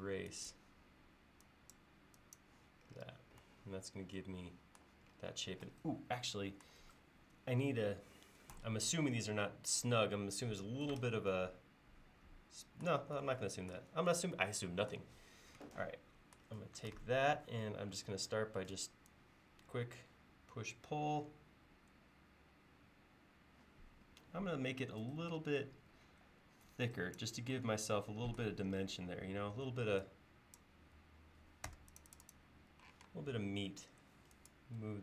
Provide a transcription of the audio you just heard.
erase that. And that's going to give me that shape. And ooh, actually, I'm assuming these are not snug. I'm assuming there's a little bit of a, no, I'm not going to assume that. I assume nothing. All right, I'm going to take that and I'm just going to start by just quick push pull. I'm going to make it a little bit thicker just to give myself a little bit of dimension there, you know, a little bit of meat. Move